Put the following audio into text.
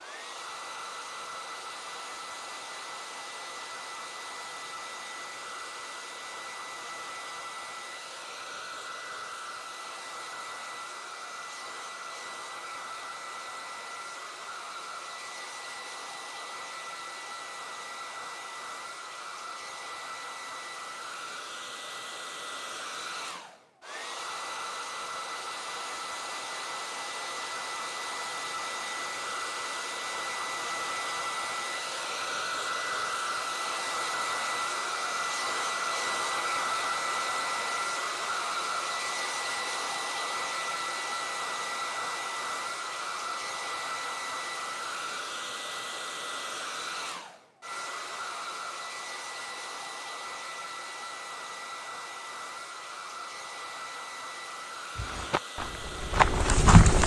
(no speech)